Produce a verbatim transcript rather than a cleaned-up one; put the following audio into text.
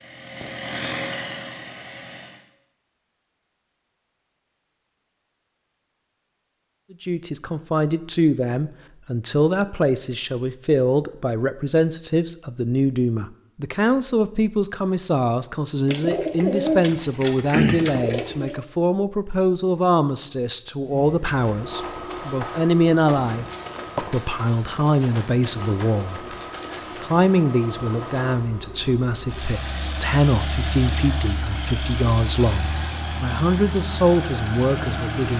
The duties confided to them until their places shall be filled by representatives of the new Duma. The Council of People's Commissars considers it indispensable without delay to make a formal proposal of armistice to all the powers, both enemy and ally, were piled high in the base of the wall. Climbing these we look down into two massive pits, ten or fifteen feet deep and fifty yards long, where hundreds of soldiers and workers were digging